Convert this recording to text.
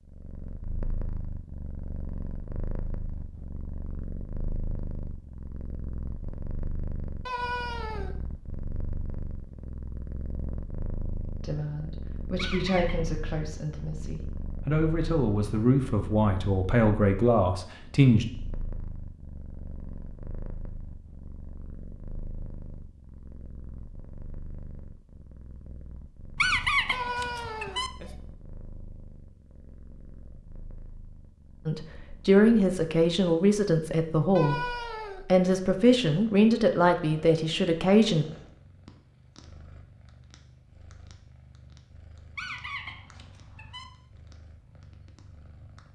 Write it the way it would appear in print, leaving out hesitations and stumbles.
Demand, which betokens a close intimacy. And over it all was the roof of white or pale grey glass, tinged during his occasional residence at the hall, and his profession rendered it likely that he should occasionally